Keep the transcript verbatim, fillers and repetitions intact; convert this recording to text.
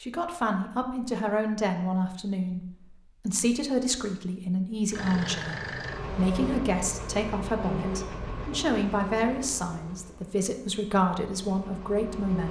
She got Fanny up into her own den one afternoon and seated her discreetly in an easy armchair, making her guest take off her bonnet and showing by various signs that the visit was regarded as one of great moment.